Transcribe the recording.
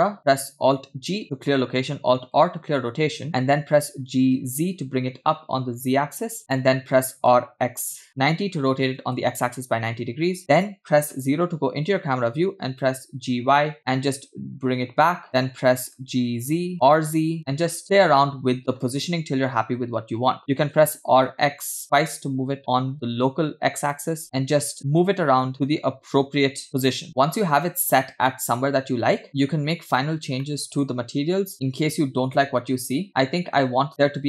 press Alt-G to clear location, Alt-R to clear rotation, and then press GZ to bring it up on the Z-axis, and then press RX90 to rotate it on the X-axis by 90 degrees. Then press 0 to go into your camera view and press GY and just bring it back. Then press GZ, RZ, and just play around with the positioning till you're happy with what you want. You can press RX twice to move it on the local X-axis and just move it around to the appropriate position. Once you have it set at somewhere that you like, you can make final changes to the materials in case you don't like what you see. I think I want there to be